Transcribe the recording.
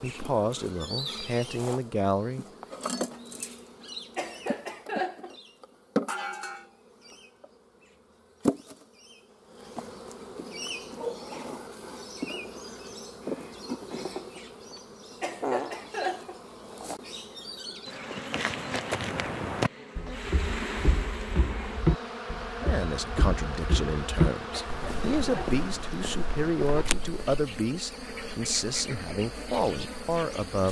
He paused a little, panting in the gallery. And this contradiction in terms. He is a beast whose superiority to other beasts consists in having fallen far above